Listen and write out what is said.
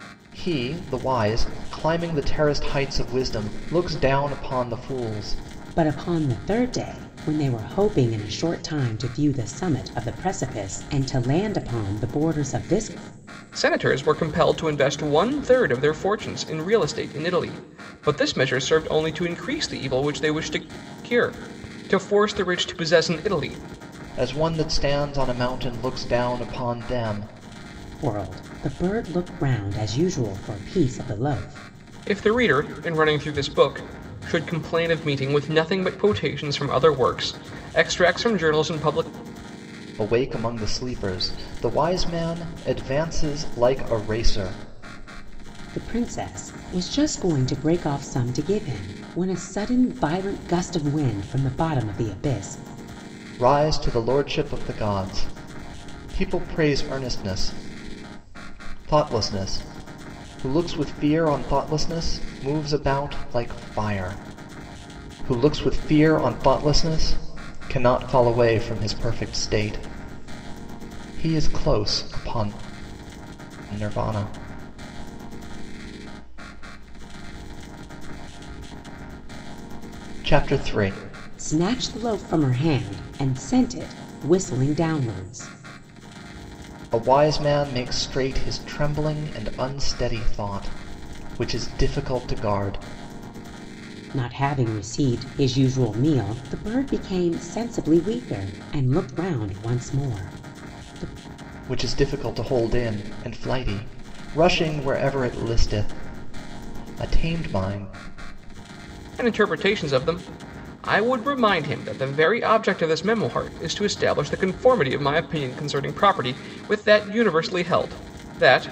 He, the wise, climbing the terraced heights of wisdom, looks down upon the fools. But upon the third day, when they were hoping in a short time to view the summit of the precipice and to land upon the borders of this, senators were compelled to invest 1/3 of their fortunes in real estate in Italy. But this measure served only to increase the evil which they wished to cure, to force the rich to possess in Italy. As one that stands on a mountain looks down upon them. World, the bird looked round as usual for a piece of the loaf. If the reader, in running through this book, should complain of meeting with nothing but quotations from other works, extracts from journals and public... Awake among the sleepers, the wise man advances like a racer. The princess was just going to break off some to give him, when a sudden violent gust of wind from the bottom of the abyss. Rise to the lordship of the gods. People praise earnestness, thoughtlessness. Who looks with fear on thoughtlessness moves about like fire. Who looks with fear on thoughtlessness cannot fall away from his perfect state. He is close upon nirvana. Chapter 3. Snatched the loaf from her hand and sent it whistling downwards. A wise man makes straight his trembling and unsteady thought, which is difficult to guard. Not having received his usual meal, the bird became sensibly weaker, and looked round once more. Which is difficult to hold in, and flighty, rushing wherever it listeth. A tamed mind. And interpretations of them. I would remind him that the very object of this memoir is to establish the conformity of my opinion concerning property with that universally held, that,